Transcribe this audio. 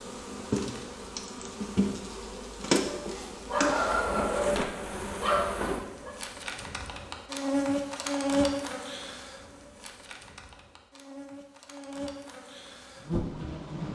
(no speech)